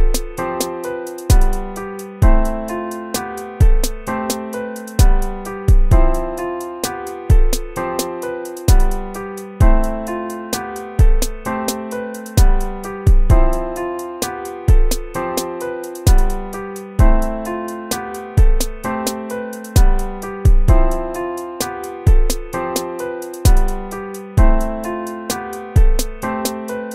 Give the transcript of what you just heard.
(no speech)